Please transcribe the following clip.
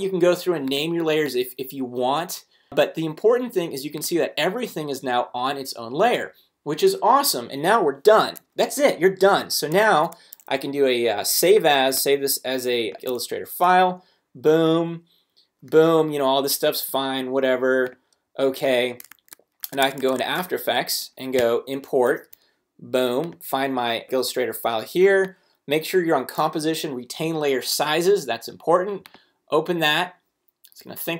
You can go through and name your layers if you want, but the important thing is you can see that everything is now on its own layer, which is awesome. And now we're done. That's it, you're done. So now I can do a save this as a Illustrator file. Boom, boom, you know, all this stuff's fine, whatever, okay. And I can go into After Effects and go import, boom, find my Illustrator file here. Make sure you're on composition, retain layer sizes, that's important. Open that. It's going to think